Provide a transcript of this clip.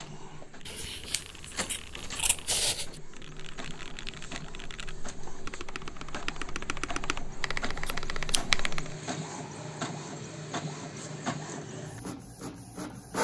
(no speech)